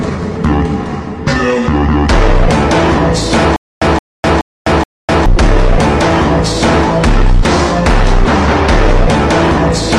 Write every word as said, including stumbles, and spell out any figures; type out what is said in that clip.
(no speech)